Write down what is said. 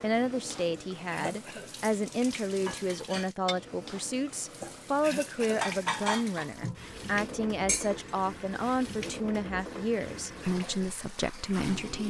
in another state he had, as an interlude to his ornithological pursuits, followed the career of a gun runner, acting as such off and on for 2.5 years. I mentioned the subject to my entertainer.